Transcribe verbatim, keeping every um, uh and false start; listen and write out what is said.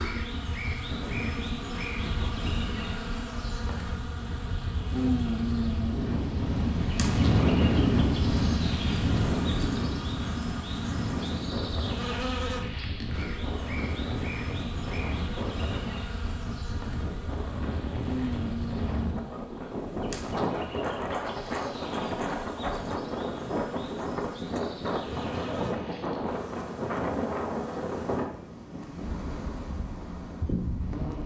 (no speech)